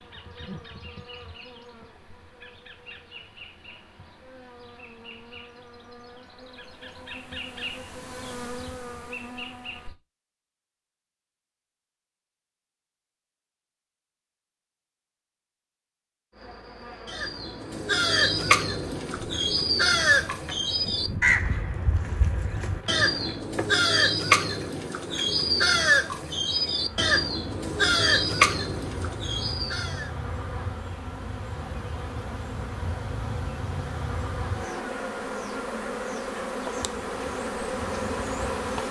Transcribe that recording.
(no speech)